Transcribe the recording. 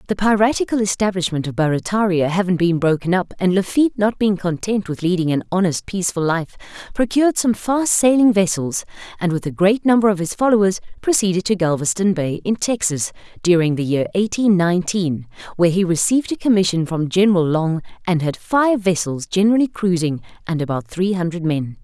The piratical establishment of Barataria having been broken up, and Lafitte, not being content with leading an honest, peaceful life, procured some fast-sailing vessels, and with a great number of his followers proceeded to Galveston Bay in Texas during the year 1819, where he received a commission from General Long and had 5 vessels generally cruising and about 300 men.